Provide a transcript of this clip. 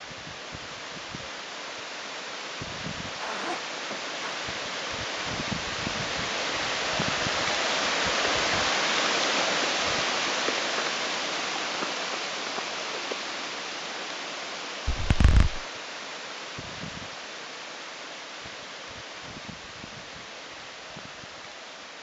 (no speech)